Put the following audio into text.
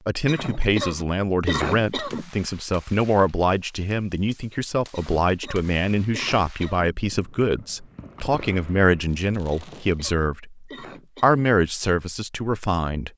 A tenant who pays his landlord his rent thinks himself no more obliged to him than you think yourself obliged to a man in whose shop you buy a piece of goods. Talking of marriage in general, he observed, "Our marriage service is too refined.